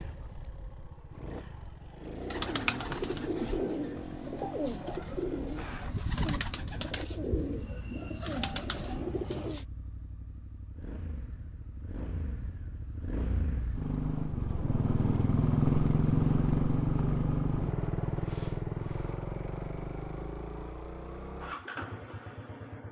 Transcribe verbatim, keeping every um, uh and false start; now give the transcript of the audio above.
(no speech)